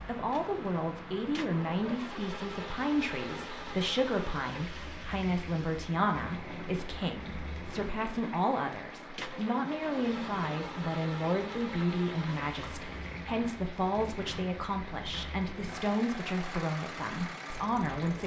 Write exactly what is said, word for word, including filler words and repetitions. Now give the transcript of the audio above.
Of all the world's eighty or ninety species of pine trees, the sugar pine, Pinus lambertiana, is king, surpassing all others, not merely in size, but in lordly beauty and majesty. Hence the falls which they accomplish, and the stones which are thrown at them, its honor when